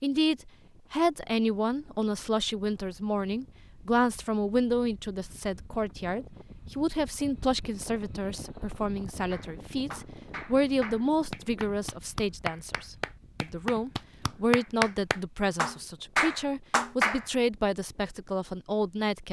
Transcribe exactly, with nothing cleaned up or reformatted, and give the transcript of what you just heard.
Indeed, had anyone, on a slushy winter's morning, glanced from a window into the said courtyard, he would have seen Plushkin's servitors performing salutary feats worthy of the most vigorous of stage dancers. The room, were it not that the presence of such a creature was betrayed by the spectacle of an old nightcap